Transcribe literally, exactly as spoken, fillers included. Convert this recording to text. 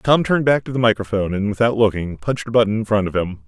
Tom turned back to the microphone and, without looking, punched a button in front of him.